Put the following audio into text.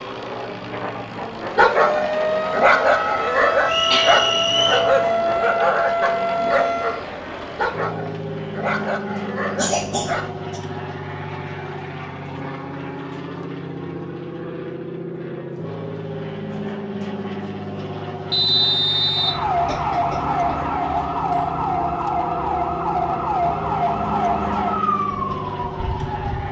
(no speech)